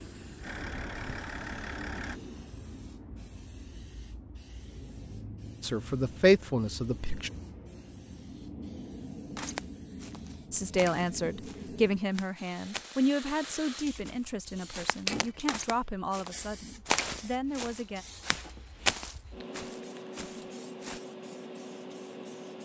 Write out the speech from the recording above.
For the faithfulness of the picture. Mrs. Dale answered, giving him her hand. When you have had so deep an interest in a person, you can't drop him all of a sudden. Then there was again